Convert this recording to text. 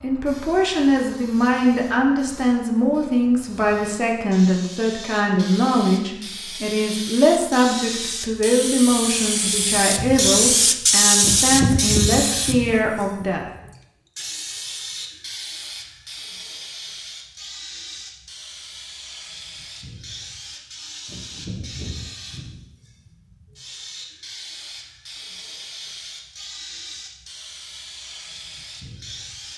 In proportion as the mind understands more things by the second and third kind of knowledge, it is less subject to those emotions which are evil and stands in less fear of death.